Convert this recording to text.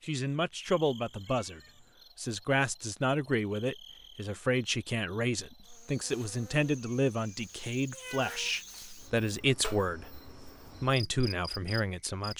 She's in much trouble about the buzzard. Says Grass does not agree with it, is afraid she can't raise it. Thinks it was intended to live on decayed flesh. That is its word. Mine too now from hearing it so much.